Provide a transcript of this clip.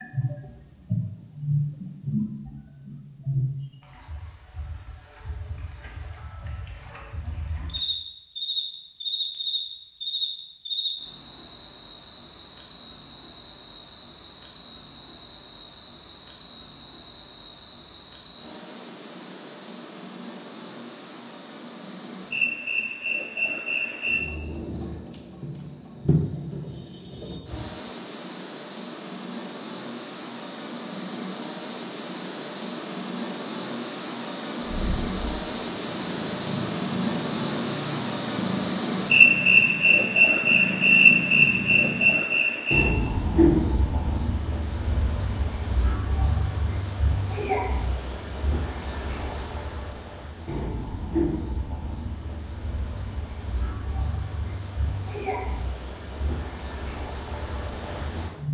(no speech)